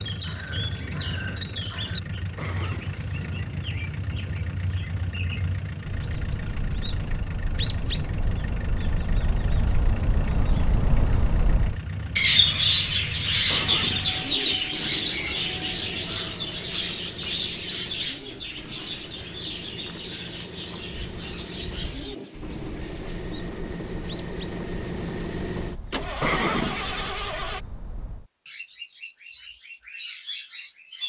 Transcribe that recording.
(no speech)